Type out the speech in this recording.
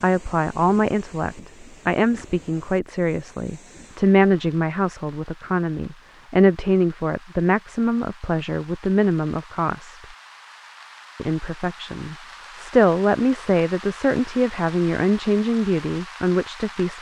I apply all my intellect, I am speaking quite seriously, to managing my household with economy, and obtaining for it the maximum of pleasure with the minimum of cost. In perfection. Still, let me say that the certainty of having your unchanging beauty, on which to feast